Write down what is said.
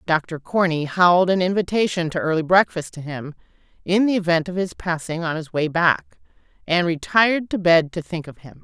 Dr. Corney howled an invitation to early breakfast to him in the event of his passing on his way back, and retired to bed to think of him.